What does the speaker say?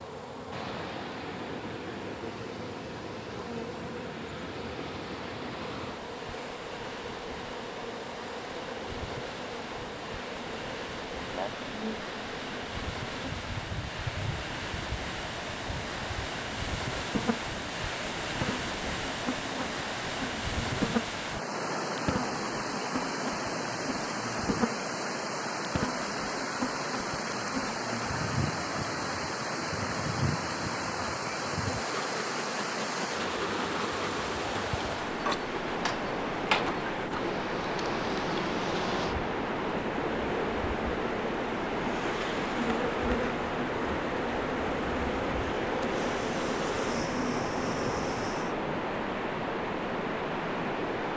(no speech)